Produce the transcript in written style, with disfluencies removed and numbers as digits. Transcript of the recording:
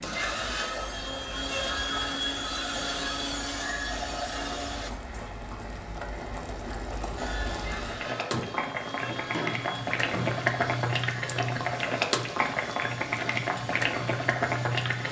(no speech)